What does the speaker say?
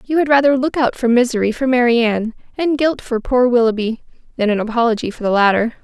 You had rather look out for misery for Marianne, and guilt for poor Willoughby, than an apology for the latter.